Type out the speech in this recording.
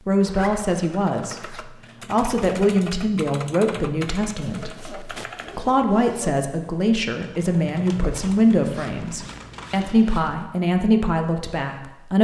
Rose Bell says he was. Also that William Tyndale wrote the New Testament. Claude White says a glacier is a man who puts in window frames. Anthony Pye, and Anthony Pye looked back.